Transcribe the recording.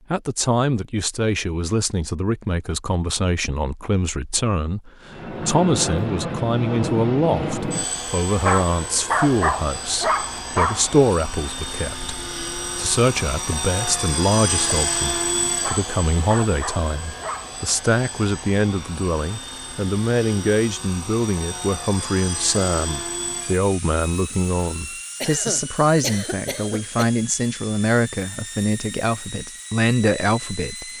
At the time that Eustacia was listening to the Rickmakers' conversation on Klim's return, Thomasin was climbing into a loft over her aunt's fuel house, where the store apples were kept, to search out the best and largest of them for the coming holiday time. The stack was at the end of the dwelling, and the men engaged in building it were Humphrey and Sam, the old man looking on. It is a surprising fact that we find in Central America a phonetic alphabet, Lander alphabet,